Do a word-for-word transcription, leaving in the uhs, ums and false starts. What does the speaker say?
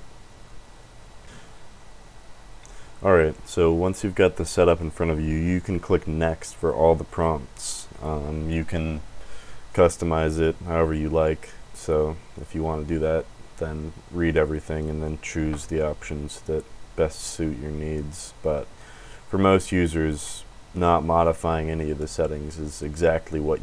Alright, so once you've got the setup in front of you, you can click Next for all the prompts. Um, you can customize it however you like. So if you want to do that, then read everything and then choose the options that best suit your needs. But for most users, not modifying any of the settings is exactly what